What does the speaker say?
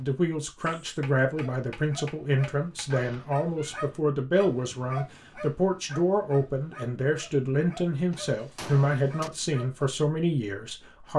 The wheels crunched the gravel by the principal entrance. Then, almost before the bell was rung, the porch door opened, and there stood Linton himself, whom I had not seen for so many years,